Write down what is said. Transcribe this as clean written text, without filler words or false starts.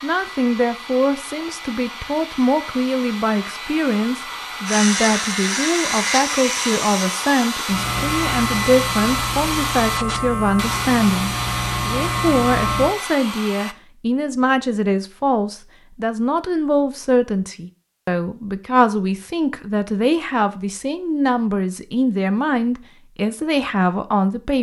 Nothing, therefore, seems to be taught more clearly by experience than that the will or faculty of assent is free and different from the faculty of understanding. Therefore, a false idea, inasmuch as it is false, does not involve certainty. So, because we think that they have the same numbers in their mind as they have on the paper.